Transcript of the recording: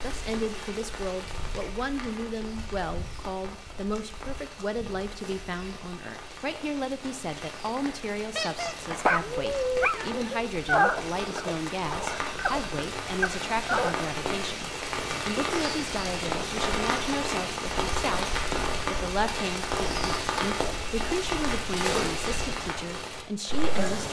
Thus ended for this world what one who knew them well called the most perfect wedded life to be found on earth. Right here let it be said that all material substances have weight. Even hydrogen, the lightest known gas, has weight and is attracted by gravitation. In looking at these diagrams, we should imagine ourselves looking south with the left hand to the east. Lucretia was appointed an assistant teacher, and she and Mr.